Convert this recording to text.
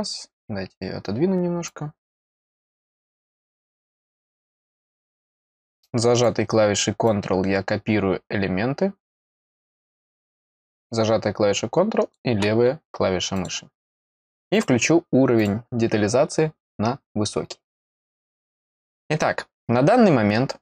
Давайте я ее отодвину немножко. Зажатой клавишей Ctrl я копирую элементы. Зажатая клавиша Ctrl и левая клавиша мыши. И включу уровень детализации на высокий. Итак, на данный момент